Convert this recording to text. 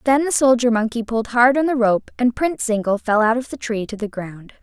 Then the soldier monkey pulled hard on the rope, and Prince Zingle fell out of the tree to the ground.